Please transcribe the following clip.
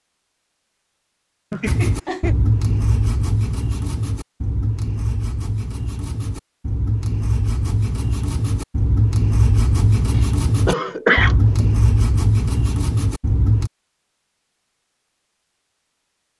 (no speech)